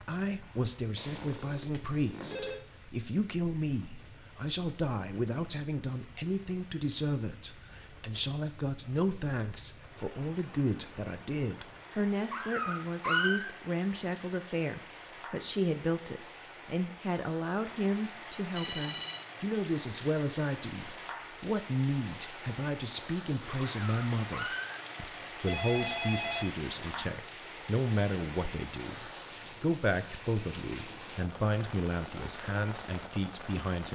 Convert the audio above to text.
I was their sacrificing priest. If you kill me, I shall die without having done anything to deserve it, and shall have got no thanks for all the good that I did. Her nest certainly was a loose, ramshackled affair, but she had built it, and had allowed him to help her. You know this as well as I do. What need have I to speak in praise of my mother? Will holds these suitors in check, no matter what they do. Go back, both of you, and bind Melanthius' hands and feet behind him.